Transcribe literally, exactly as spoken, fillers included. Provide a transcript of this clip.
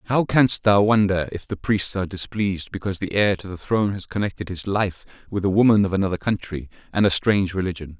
How canst thou wonder if the priests are displeased because the heir to the throne has connected his life with a woman of another country and a strange religion?